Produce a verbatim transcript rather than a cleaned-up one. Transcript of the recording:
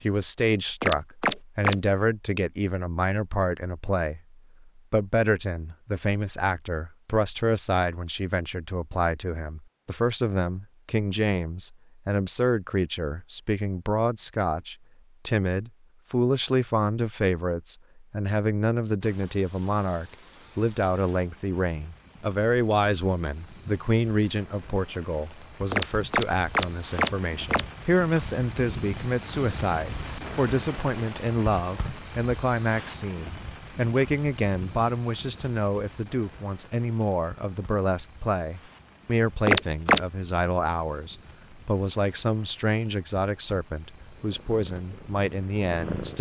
He was stage-struck, and endeavored to get even a minor part in a play. But Betterton, the famous actor, thrust her aside when she ventured to apply to him. The first of them, King James, an absurd creature, speaking broad Scotch, timid, foolishly fond of favorites, and having none of the dignity of a monarch, lived out a lengthy reign. A very wise woman, the Queen Regent of Portugal, was the first to act on this information. Pyramus and Thisbe commit suicide for disappointment in love in the climax scene, and waking again, Bottom wishes to know if the Duke wants any more of the burlesque play, mere plaything of his idle hours, but was like some strange exotic serpent, whose poison might in the end